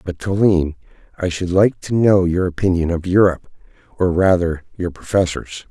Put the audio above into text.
But Tolene, I should like to know your opinion of Europe, or rather, your professors.